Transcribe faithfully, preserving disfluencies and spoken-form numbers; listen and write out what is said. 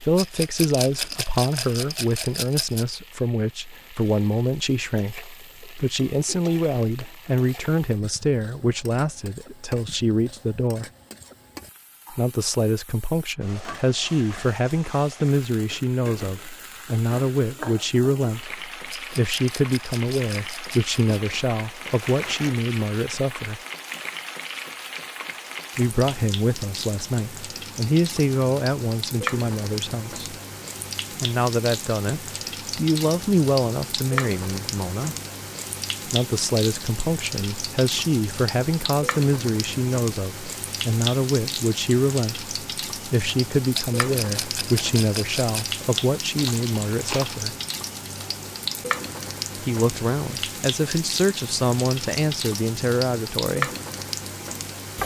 Philip fixed his eyes upon her with an earnestness from which, for one moment, she shrank. But she instantly rallied, and returned him a stare which lasted till she reached the door. Not the slightest compunction has she for having caused the misery she knows of, and not a whit would she relent, if she could become aware, which she never shall, of what she made Margaret suffer. We brought him with us last night, and he is to go at once into my mother's house. And now that I've done it, do you love me well enough to marry me, Mona? Not the slightest compunction has she for having caused the misery she knows of, and not a whit would she relent, if she could become aware, which she never shall, of what she made Margaret suffer. He looked round, as if in search of someone to answer the interrogatory.